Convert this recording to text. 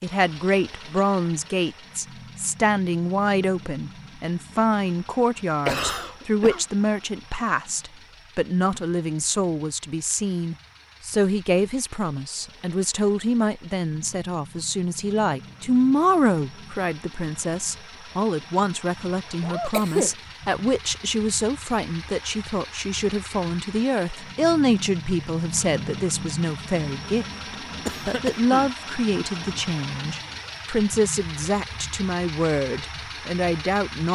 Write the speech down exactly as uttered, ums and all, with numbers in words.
It had great bronze gates, standing wide open, and fine courtyards through which the merchant passed, but not a living soul was to be seen. So he gave his promise, and was told he might then set off as soon as he liked. "Tomorrow!" cried the princess, all at once recollecting her promise, at which she was so frightened that she thought she should have fallen to the earth. Ill-natured people have said that this was no fairy gift, but that love created the change. Princess, exact to my word, and I doubt not